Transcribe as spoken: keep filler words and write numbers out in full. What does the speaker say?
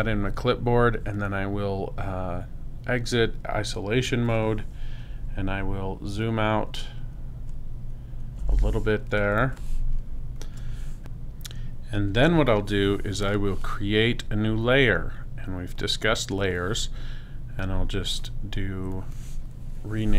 in my clipboard, and then I will uh, exit isolation mode, and I will zoom out a little bit there. And then what I'll do is I will create a new layer, and we've discussed layers, and I'll just do rename